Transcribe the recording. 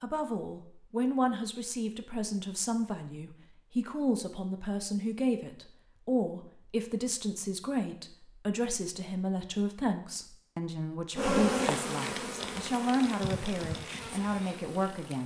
Above all, when one has received a present of some value, he calls upon the person who gave it, or, if the distance is great, addresses to him a letter of thanks. Engine which produced this light. I shall learn how to repair it and how to make it work again.